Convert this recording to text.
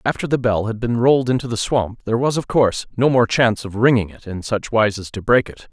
After the bell had been rolled into the swamp, there was, of course, no more chance of ringing it in such wise as to break it.